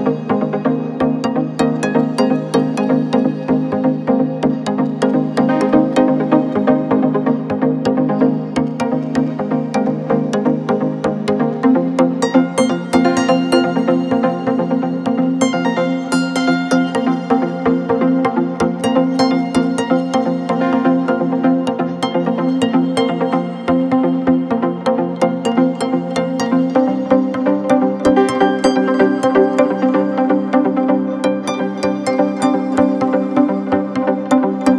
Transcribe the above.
(no speech)